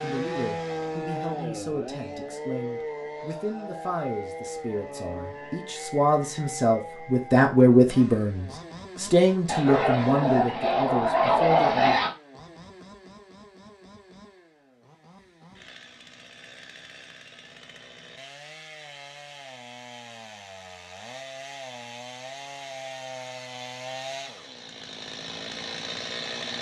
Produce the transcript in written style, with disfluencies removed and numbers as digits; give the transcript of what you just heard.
The leader, who beheld me so intent, exclaimed, "Within the fires the spirits are. Each swathes himself with that wherewith he burns, staying to look and wonder with the others before they enter."